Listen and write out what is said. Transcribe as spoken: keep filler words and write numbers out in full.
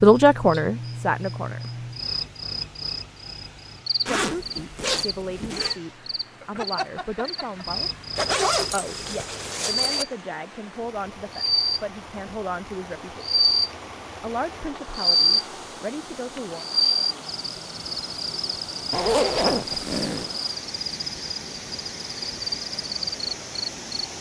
Little Jack Horner sat in a corner. Jethro's feet gave a lady a seat on the ladder, but don't fall and follow. Oh, yes. The man with a jag can hold on to the fence, but he can't hold on to his reputation. A large principality, ready to go to war.